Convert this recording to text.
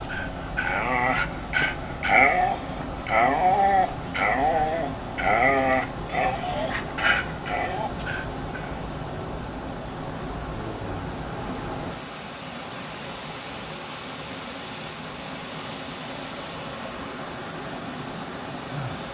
(no speech)